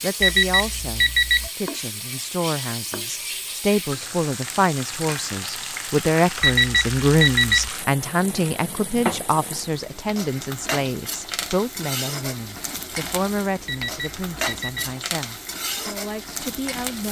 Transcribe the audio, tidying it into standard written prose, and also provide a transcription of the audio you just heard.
Let there be also kitchens and storehouses, stables full of the finest horses, with their equerries and grooms, and hunting equipage, officers, attendants, and slaves, both men and women, to form a retinue to the princess and myself. I like to be outdone.